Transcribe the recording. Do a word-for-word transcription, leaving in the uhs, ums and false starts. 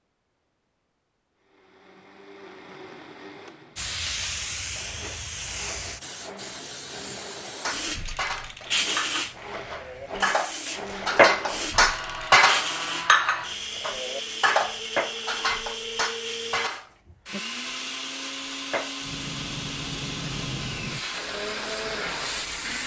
(no speech)